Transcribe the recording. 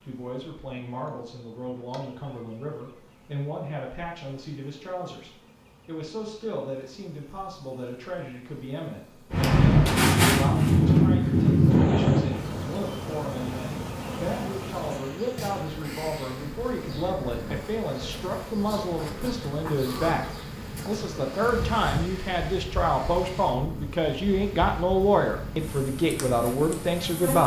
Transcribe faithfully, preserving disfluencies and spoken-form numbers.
Two boys were playing marbles in the road along the Cumberland River, and one had a patch on the seat of his trousers. It was so still that it seemed impossible that a tragedy could be imminent. While he was trying to take the positions in, one of the four men, that Luke Tolliver, whipped out his revolver, and before he could level it, McPhalen struck the muzzle of the pistol into his back. This is the third time you've had this trial postponed because you ain't got no lawyer. For the gate without a word of thanks or goodbye.